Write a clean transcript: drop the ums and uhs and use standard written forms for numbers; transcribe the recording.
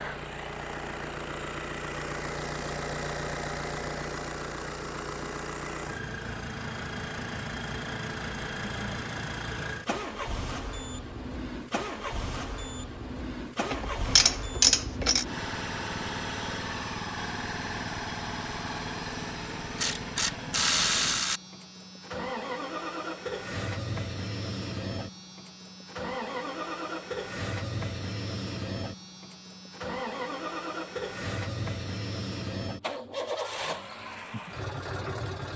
(no speech)